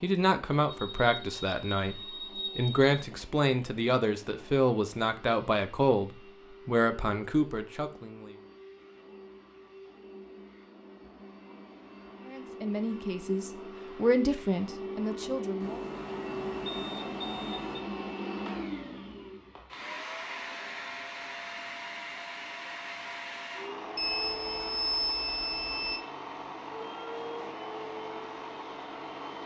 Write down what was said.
He did not come out for practice that night, and Grant explained to the others that Phil was knocked out by a cold, whereupon Cooper chucklingly parents in many cases were indifferent, and the children